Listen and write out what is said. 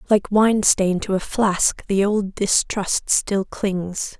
Like wine stain to a flask, the old distrust still clings.